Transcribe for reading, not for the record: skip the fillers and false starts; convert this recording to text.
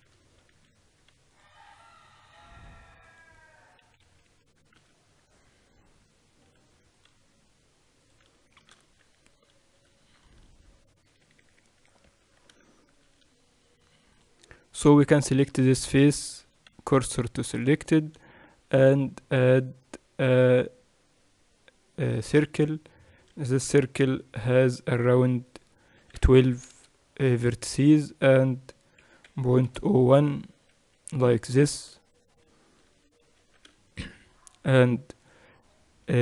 So we can select this face, cursor to selected, and add a circle. This circle has around 12 vertices and 0.01 like this, and